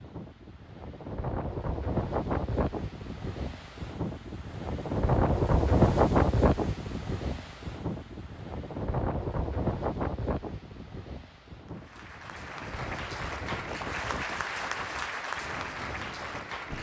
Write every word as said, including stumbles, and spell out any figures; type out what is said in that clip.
(no speech)